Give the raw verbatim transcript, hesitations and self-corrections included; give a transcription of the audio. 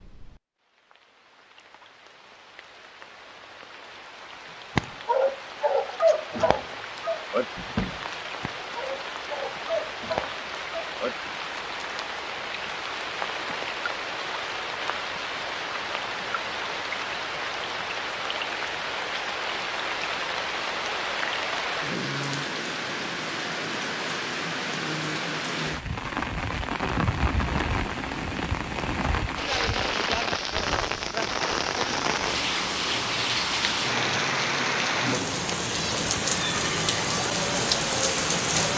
What? What?